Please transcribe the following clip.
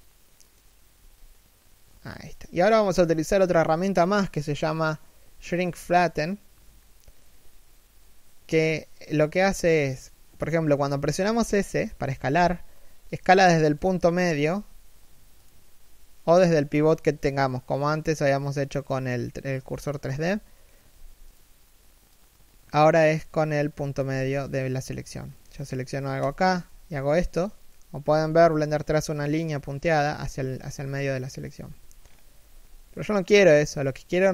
Ahí está. Y ahora vamos a utilizar otra herramienta más que se llama Shrink Flatten, que lo que hace es, por ejemplo, cuando presionamos S para escalar, escala desde el punto medio o desde el pivot que tengamos, como antes habíamos hecho con el cursor 3D. Ahora es con el punto medio de la selección. Yo selecciono algo acá y hago esto. Como pueden ver, Blender traza una línea punteada hacia el medio de la selección. Pero yo no quiero eso, lo que quiero